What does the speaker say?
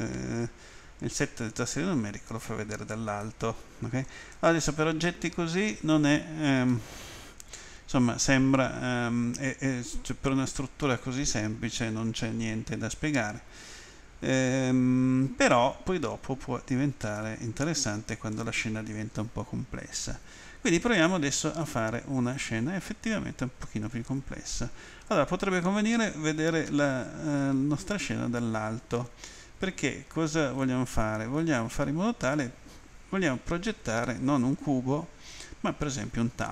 il set del tasto numerico lo fa vedere dall'alto, okay? Adesso per oggetti così non è insomma sembra cioè per una struttura così semplice non c'è niente da spiegare, però poi dopo può diventare interessante quando la scena diventa un po' complessa. Quindi proviamo adesso a fare una scena effettivamente un pochino più complessa. Allora potrebbe convenire vedere la nostra scena dall'alto, perché cosa vogliamo fare? Vogliamo fare in modo tale, vogliamo progettare non un cubo ma per esempio un tavolo.